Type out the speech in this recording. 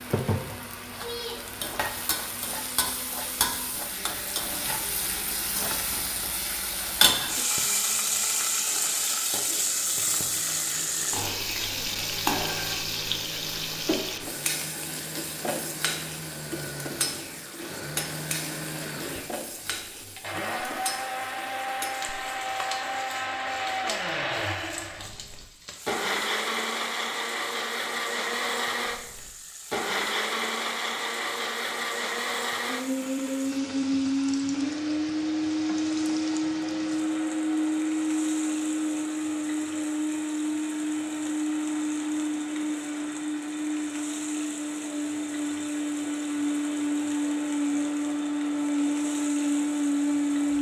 (no speech)